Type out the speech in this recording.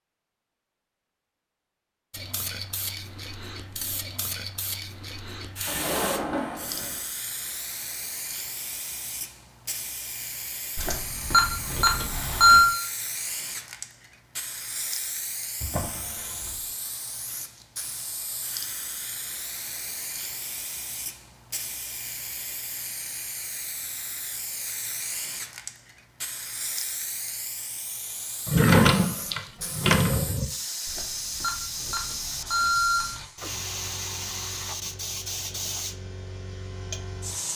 (no speech)